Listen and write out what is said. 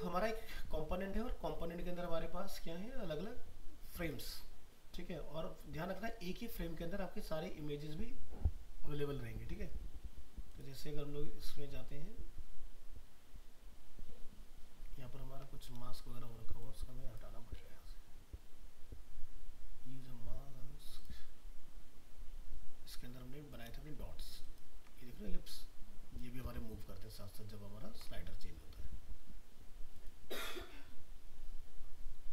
हमारा एक कंपोनेंट है और कंपोनेंट के अंदर हमारे पास क्या है, अलग अलग फ्रेम्स, ठीक है। और ध्यान रखना एक ही फ्रेम के अंदर आपके सारे इमेजेस भी अवेलेबल रहेंगे, ठीक है। तो जैसे अगर हम लोग इसमें जाते हैं, यहाँ पर हमारा कुछ मास्क वगैरह हो रखा हुआ, उसका हमें हटाना पड़ेगा यहाँ से। यूज अ मास्क, इसके अंदर हमने बनाए थे अपने डॉट्स, ये देख रहे हैं एलिप्स, ये भी हमारे मूव करते हैं साथ साथ जब हमारा स्लाइडर चेंज होता है।